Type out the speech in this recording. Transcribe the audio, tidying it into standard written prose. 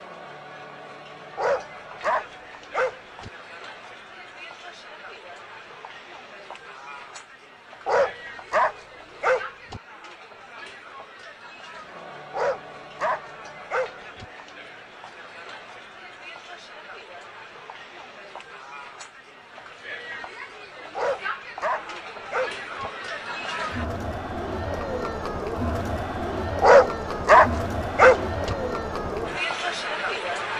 (no speech)